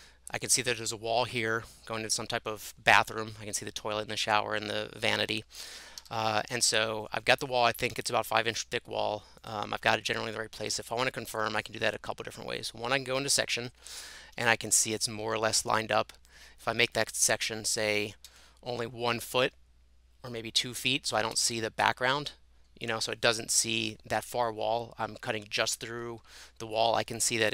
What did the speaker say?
I can see that there's a wall here going to some type of bathroom. I can see the toilet and the shower and the vanity. And so I've got the wall. I think it's about 5-inch thick wall. I've got it generally in the right place. If I want to confirm, I can do that a couple different ways. One, I can go into section and I can see it's more or less lined up. If I make that section, say, only 1 foot or maybe 2 feet, so I don't see the background, you know, so it doesn't see that far wall. I'm cutting just through the wall. I can see that